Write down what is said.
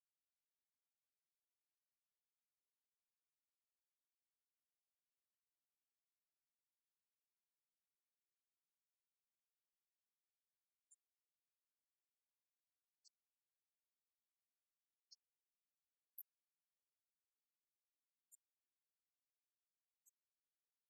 (no speech)